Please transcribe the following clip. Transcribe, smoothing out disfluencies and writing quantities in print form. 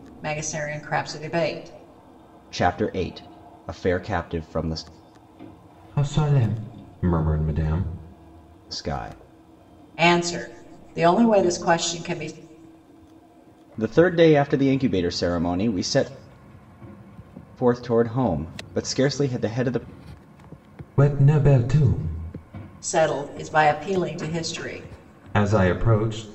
Magisterian Crapsy Debate. Chapter 8. A Fair Captive from the How so then? Murmured Madame. Sky. Answer. The only way this question can be... The third day after the incubator ceremony, we set forth toward home, but scarcely had the head of the... What Nobel too? Settled is by appealing to history. As I approached,